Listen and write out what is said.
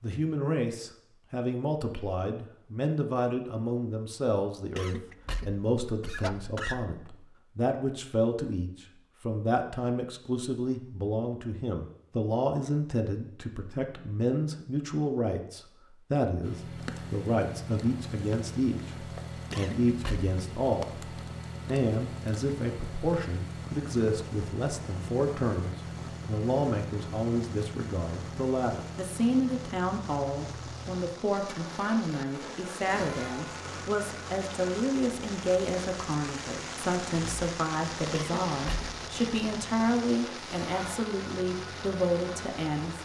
The human race, having multiplied, men divided among themselves the earth and most of the things upon it. That which fell to each, from that time exclusively, belonged to him. The law is intended to protect men's mutual rights, that is, the rights of each against each, and each against all. And, as if a proportion could exist with less than 4 terms, the lawmakers always disregard the latter. The scene of the town hall on the 4th and final night, a Saturday, was as delirious and gay as a carnival. Something survived the bazaar should be entirely and absolutely devoted to Annie's